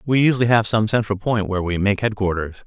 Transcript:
We usually have some central point where we make headquarters.